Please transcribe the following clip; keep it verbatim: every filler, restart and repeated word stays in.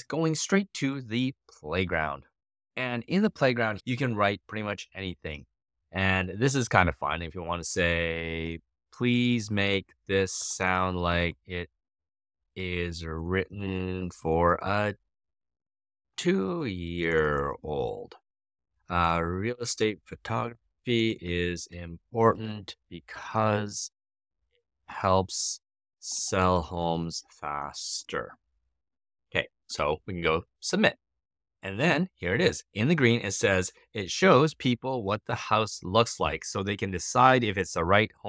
going straight to the playground. And in the playground, you can write pretty much anything. And this is kind of fun. If you want to say, please make this sound like it is written for a two-year-old. Uh, real estate photography is important because it helps sell homes faster. Okay, so we can go submit. And then here it is. In the green, it says it shows people what the house looks like so they can decide if it's the right home.